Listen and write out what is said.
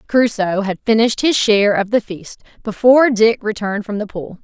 Crusoe had finished his share of the feast before Dick returned from the pool.